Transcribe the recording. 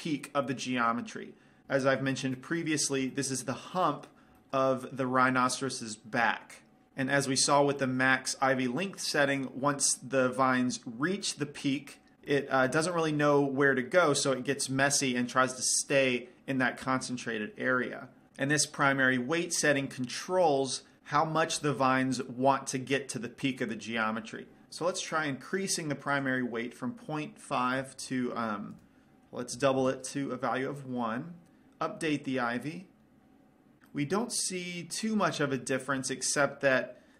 peak of the geometry. As I've mentioned previously, this is the hump of the rhinoceros's back. And as we saw with the max ivy length setting, once the vines reach the peak, it doesn't really know where to go, so it gets messy and tries to stay in that concentrated area. And this primary weight setting controls how much the vines want to get to the peak of the geometry. So let's try increasing the primary weight from 0.5 to, let's double it to a value of 1. Update the ivy. We don't see too much of a difference except that